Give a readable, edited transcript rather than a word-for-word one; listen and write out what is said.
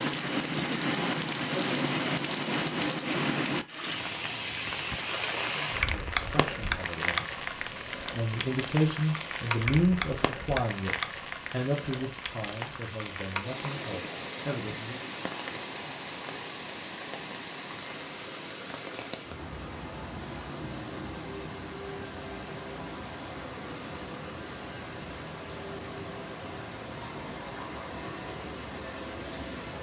And indication of the means of supplying it. And up to this time, there has been nothing else, evidently.